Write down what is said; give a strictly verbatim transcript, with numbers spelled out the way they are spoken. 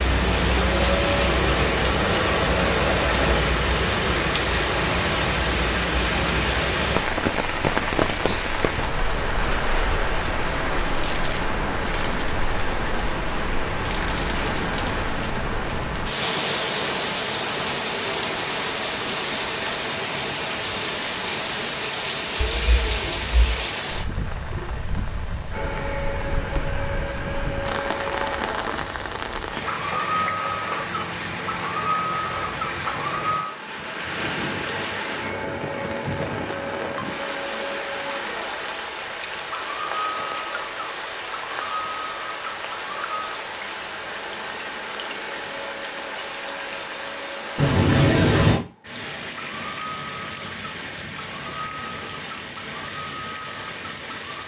(no speech)